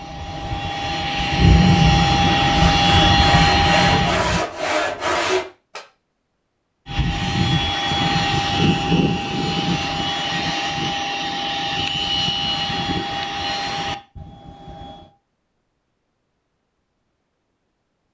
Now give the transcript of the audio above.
(no speech)